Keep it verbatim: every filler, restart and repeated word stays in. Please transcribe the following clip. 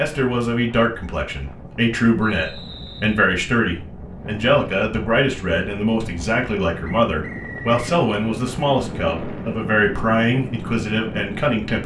Esther was of a dark complexion, a true brunette, and very sturdy. Angelica, the brightest red and the most exactly like her mother, while Selwyn was the smallest cub, of a very prying, inquisitive, and cunning temper.